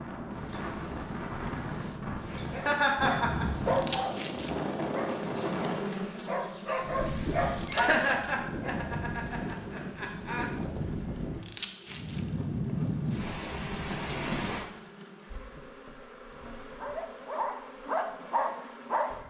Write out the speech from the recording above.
(no speech)